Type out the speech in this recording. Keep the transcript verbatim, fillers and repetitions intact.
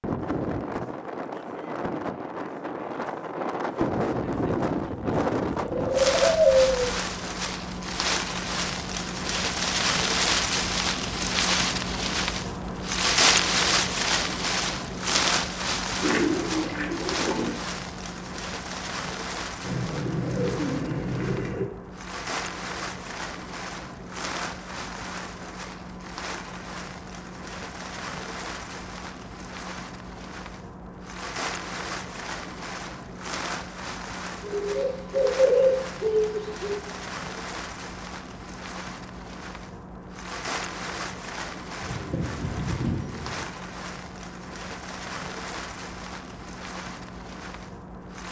(no speech)